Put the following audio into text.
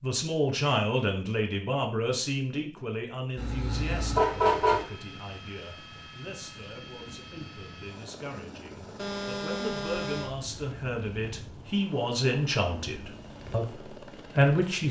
The small child and Lady Barbara seemed equally unenthusiastic about the pretty idea. Lester was openly discouraging, but when the burgomaster heard of it, he was enchanted. And which